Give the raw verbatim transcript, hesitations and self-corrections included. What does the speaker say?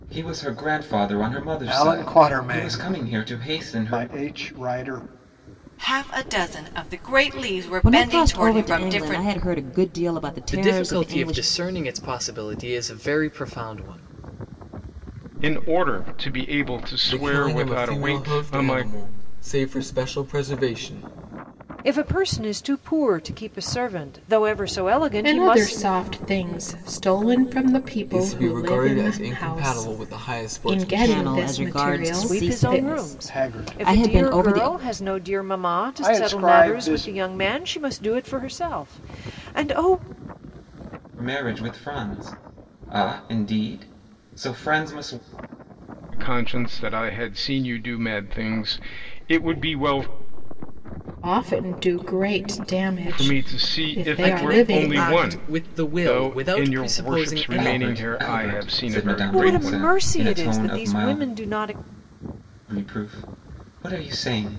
He was her grandfather on her mother's Alan side. Alan Quatermain. He was coming here to hasten her... By H. Rider. Half a dozen of the great leaves were when bending toward him from England, different... I had heard a good deal about the terrors The difficulty of, the English... of discerning its possibility is a very profound one. In order to be able to swear without a wink on my... save for special preservation. If a person is too poor to keep a servant, though ever so elegant, and he other must... soft things stolen from the people who be regarded live in as the incompatible house. With the highest sports in getting this material, sweep his own rooms. Haggard. If I a dear girl the... has no dear mamma to I settle matters this... with the young man, she must do it for herself. And oh... Marriage with Franz. Ah, indeed. So Franz must... Conscience that I had seen you do mad things, it would be well... often do great damage for me to see if, if it were only one. With the will, Though, without in your worship's remaining here, I have seen a very great one. What a mercy it is that these women do not... Reproof. What are you saying?